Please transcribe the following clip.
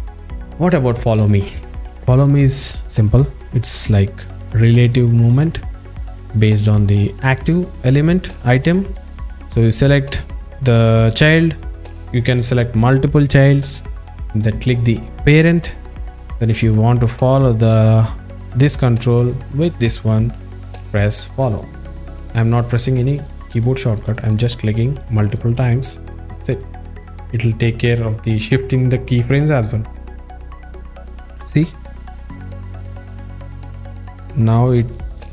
What about follow me? Follow me is simple. It's like relative movement based on the active element item. So you select the child, you can select multiple childs, then click the parent. Then if you want to follow this control with this one, press follow. I'm not pressing any keyboard shortcut, I'm just clicking multiple times. That's it. It will take care of the shifting the keyframes as well. See, now it